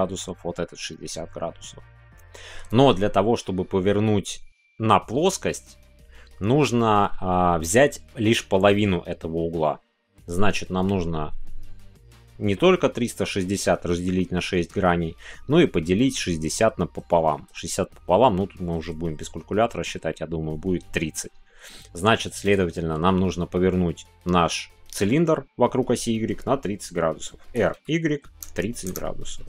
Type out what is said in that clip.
градусов, вот этот 60 градусов. Но для того, чтобы повернуть на плоскость, нужно взять лишь половину этого угла. Значит, нам нужно не только 360 разделить на 6 граней, но и поделить 60 напополам. 60 пополам, ну тут мы уже будем без калькулятора считать, я думаю, будет 30. Значит, следовательно, нам нужно повернуть наш цилиндр вокруг оси Y на 30 градусов. RY 30 градусов.